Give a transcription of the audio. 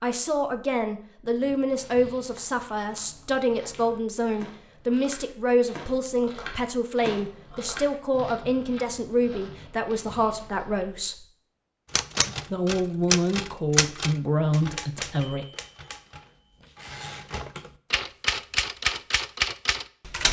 I saw again the luminous ovals of sapphire studding its golden zone, the mystic rows of pulsing petal flame, the still core of incandescent ruby that was the heart of that rose. The old woman called and groaned at Eric.